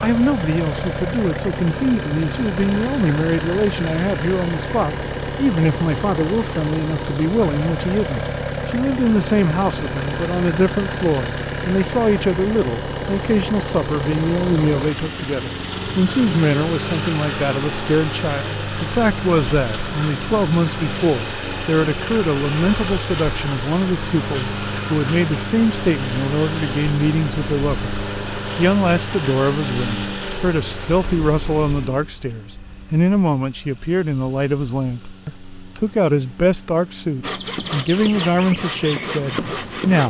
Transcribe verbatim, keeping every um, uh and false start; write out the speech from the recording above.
I have nobody else who could do it so conveniently as you, being the only married relation I have here on the spot, even if my father were friendly enough to be willing, which he isn't." She lived in the same house with them, but on a different floor, and they saw each other little, an occasional supper being the only meal they took together. And Sue's manner was something like that of a scared child. The fact was that, only twelve months before, there had occurred a lamentable seduction of one of the pupils who had made the same statement in order to gain meetings with her lover. He unlatched the door of his room, heard a stealthy rustle on the dark stairs, and in a moment she appeared in the light of his lamp, took out his best dark suit, and giving the garments a shake, said, "Now,